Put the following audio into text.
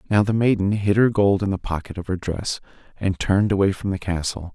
Now the maiden hid her gold in the pocket of her dress, and turned away from the castle,